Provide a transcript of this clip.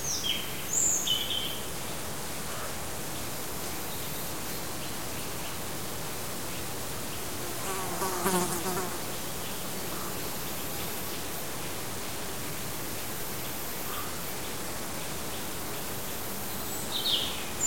(no speech)